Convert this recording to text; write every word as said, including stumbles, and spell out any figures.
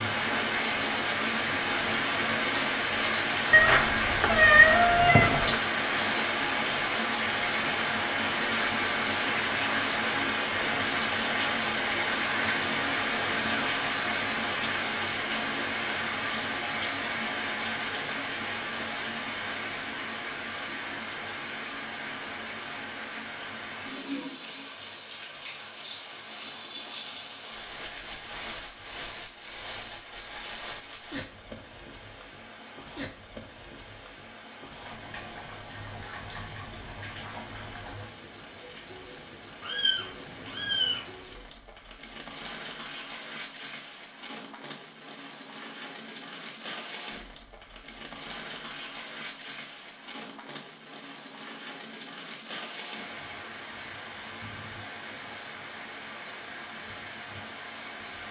(no speech)